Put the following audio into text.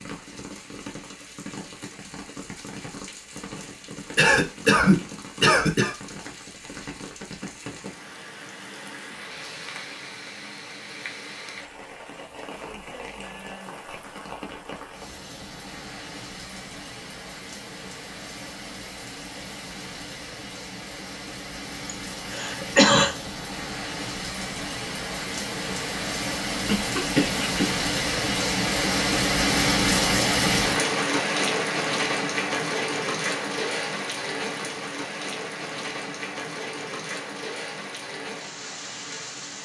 (no speech)